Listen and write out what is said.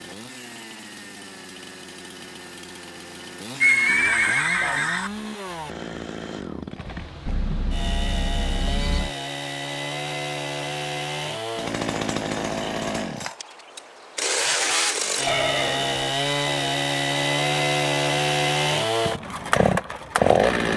(no speech)